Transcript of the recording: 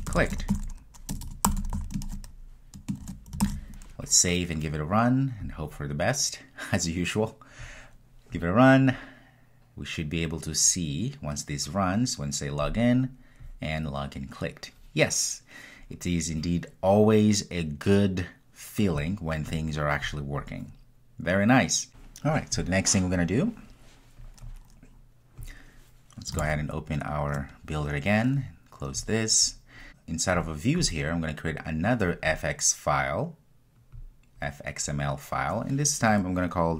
Clicked. Let's save and give it a run and hope for the best, as usual. Give it a run. We should be able to see once this runs, once they log in and login clicked. Yes, it is indeed always a good feeling when things are actually working. Very nice. All right, so the next thing we're going to do, let's go ahead and open our builder again, close this. Inside of our views here, I'm going to create another FXML file, and this time I'm going to call